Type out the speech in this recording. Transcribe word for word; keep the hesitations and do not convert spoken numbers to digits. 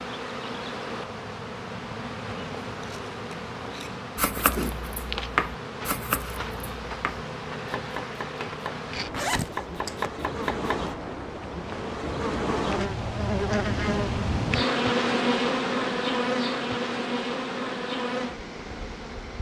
(no speech)